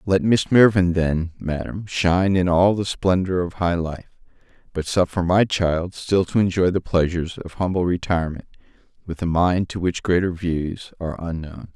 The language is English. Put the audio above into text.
Let Miss Mirvan then, madam, shine in all the splendor of high life, but suffer my child still to enjoy the pleasures of humble retirement, with a mind to which greater views are unknown.